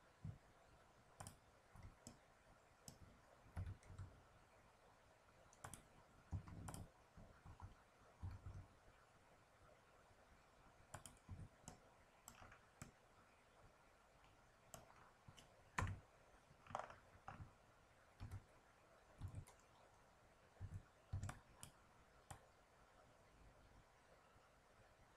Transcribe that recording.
(no speech)